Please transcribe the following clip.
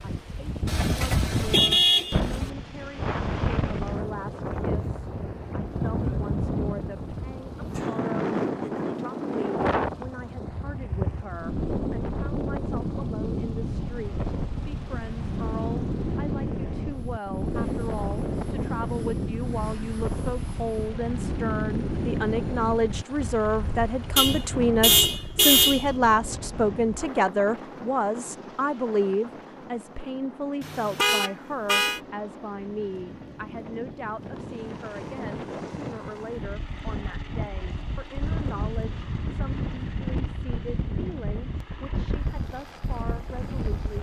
With you while you look so cold and stern, the unacknowledged reserve that had come between us since we had last spoken together was, I believe, as painfully felt by her as by me. I had no doubt of seeing her again sooner or later on that day, for in her knowledge some deeply seated feeling which she had thus far resolutely